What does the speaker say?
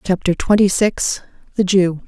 Chapter 26, The Jew.